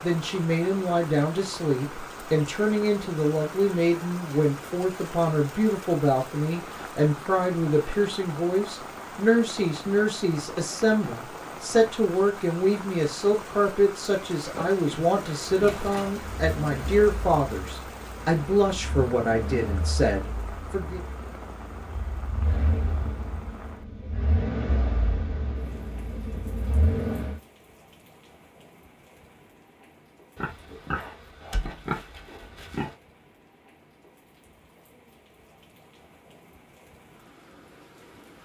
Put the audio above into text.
Then she made him lie down to sleep, and turning into the lovely maiden, went forth upon her beautiful balcony, and cried with a piercing voice, "Nursies, nursies, assemble! Set to work and weave me a silk carpet such as I was wont to sit upon at my dear father's. I blush for what I did and said. Forgive."